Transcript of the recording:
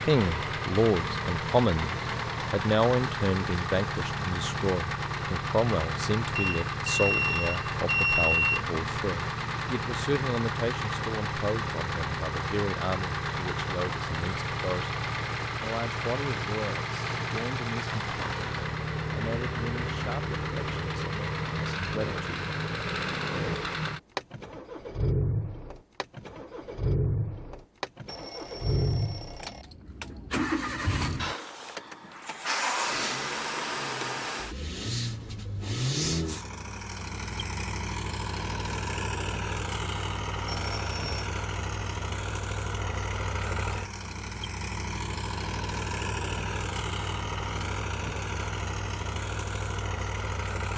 King, lords, and commons had now in turn been vanquished and destroyed, and Cromwell seemed to be left sole heir of the powers of all three. Yet were certain limitations still imposed on him by the very army to which he owed his immense authority. A large body of royalists joined in these complaints, and added many sharp reflections on the goodness and gratitude.